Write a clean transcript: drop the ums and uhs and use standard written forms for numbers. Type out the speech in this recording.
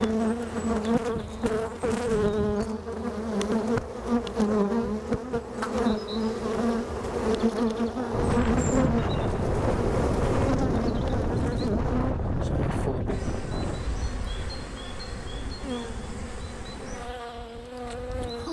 (no speech)